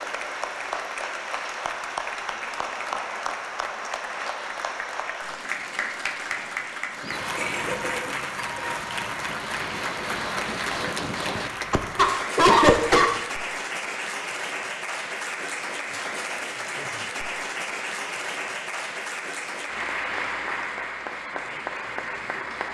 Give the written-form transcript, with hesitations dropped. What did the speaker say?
(no speech)